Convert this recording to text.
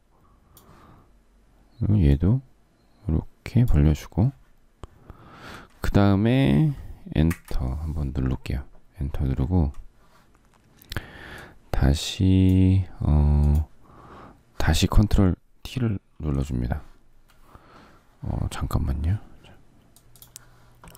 얘도 이렇게 벌려주고, 그 다음에 엔터 한번 누를게요. 엔터 누르고 다시 컨트롤 T를 눌러줍니다. 잠깐만요.